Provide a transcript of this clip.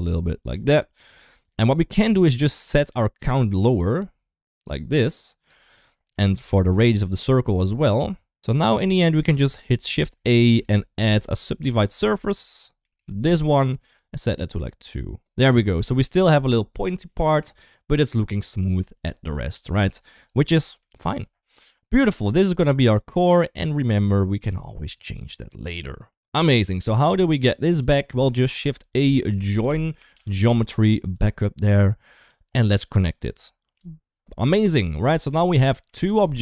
a little bit like that. And what we can do is just set our count lower, like this, and for the radius of the circle as well. So now in the end, we can just hit Shift A and add a subdivide surface, this one, and set that to like 2. There we go. So we still have a little pointy part, but it's looking smooth at the rest, right? Which is fine. Beautiful. This is going to be our core, and remember, we can always change that later. Amazing. So how do we get this back? Well, just Shift A, join geometry back up there, and let's connect it. Amazing, right? So now we have 2 objects.